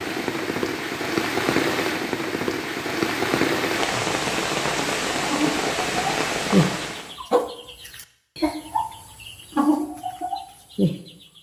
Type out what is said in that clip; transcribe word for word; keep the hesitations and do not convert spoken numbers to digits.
Nih.